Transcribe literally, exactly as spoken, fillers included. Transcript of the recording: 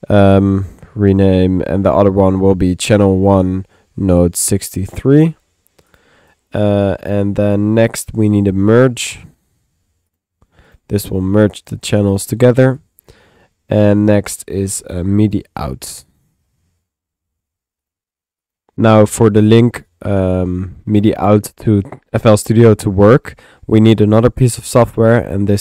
um, rename, and the other one will be channel one node sixty-three. Uh, and then next we need a merge. This will merge the channels together. And next is uh, MIDI out. Now for the link um, MIDI out to F L Studio to work, we need another piece of software, and this